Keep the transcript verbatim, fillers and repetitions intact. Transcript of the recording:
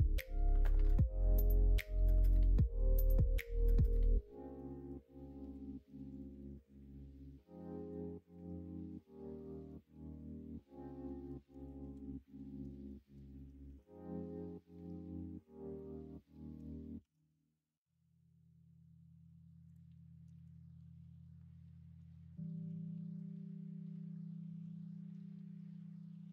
(no speech)